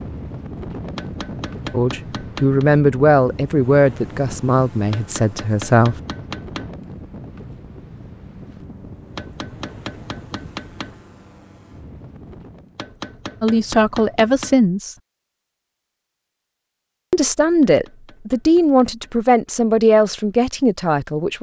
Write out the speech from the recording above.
George, who remembered well every word that Gus Mildmay had said to herself. You circle ever since. I understand it. The Dean wanted to prevent somebody else from getting a title, which